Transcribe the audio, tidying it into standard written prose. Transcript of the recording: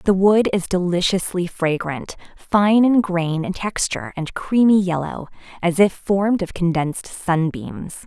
The wood is deliciously fragrant, fine in grain and texture and creamy yellow, as if formed of condensed sunbeams.